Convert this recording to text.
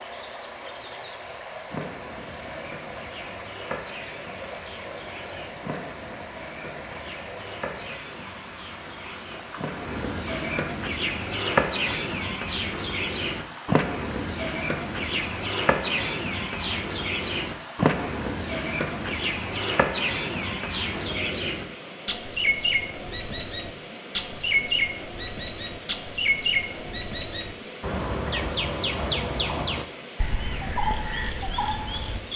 (no speech)